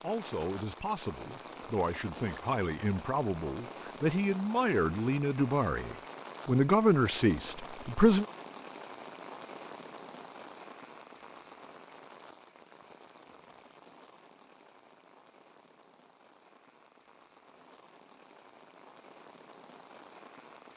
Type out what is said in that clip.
Also, it is possible, though I should think highly improbable, that he admired Lina Dubarry. When the governor ceased, the prisoner